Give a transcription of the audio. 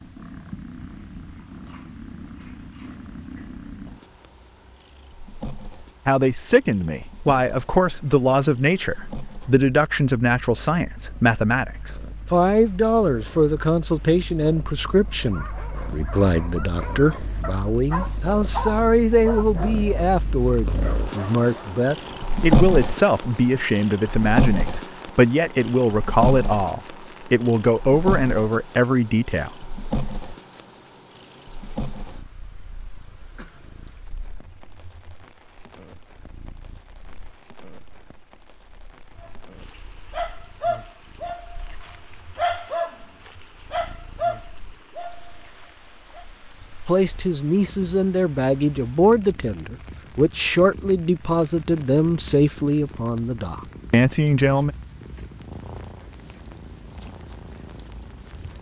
How they sickened me? Why, of course, the laws of nature, the deductions of natural science, mathematics. $5 for the consultation and prescription, replied the doctor, bowing. How sorry they will be afterward, remarked Beth. It will itself be ashamed of its imaginings, but yet it will recall it all. It will go over and over every detail. Placed his nieces and their baggage aboard the tender, which shortly deposited them safely upon the dock. Fancying, gentlemen,